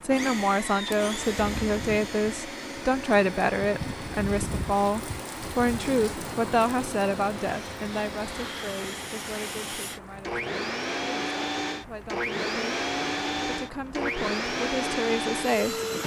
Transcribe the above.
Say no more, Sancho, said Don Quixote at this. Don't try to batter it, and risk a fall. For in truth, what thou hast said about death, in thy rustic phrase, is what a good preacher might have said. Replied Don Quixote. But to come to the point, what does Teresa say?